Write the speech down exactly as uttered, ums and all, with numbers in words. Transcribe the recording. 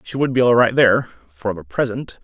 she would be all right there for the present.